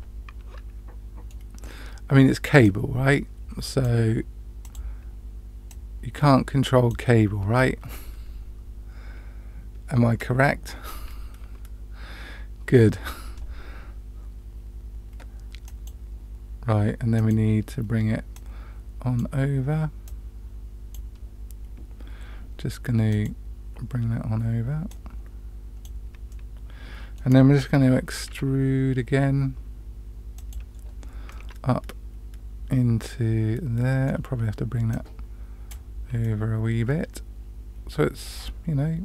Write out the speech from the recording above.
I mean, it's cable, right? So you can't control cable, right? Am I correct? Good. Right, and then we need to bring it on over. Just going to bring that on over. And then we're just going to extrude again up into there. Probably have to bring that over a wee bit. So it's, you know,